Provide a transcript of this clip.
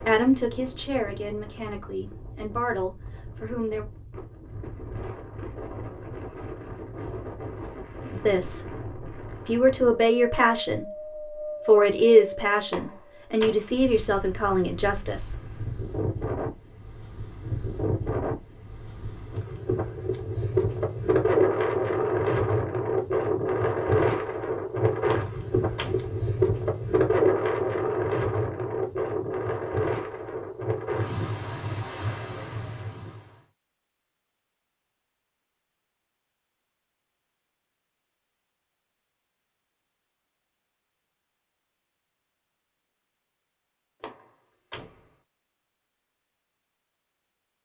Adam took his chair again mechanically, and Bartle, for whom there this. If you were to obey your passion, for it is passion, and you deceive yourself in calling it justice.